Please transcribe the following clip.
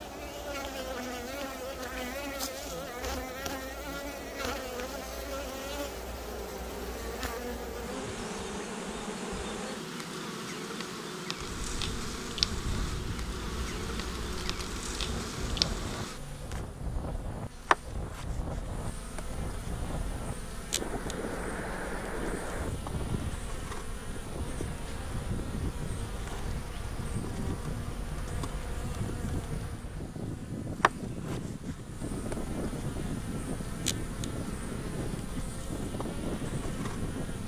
(no speech)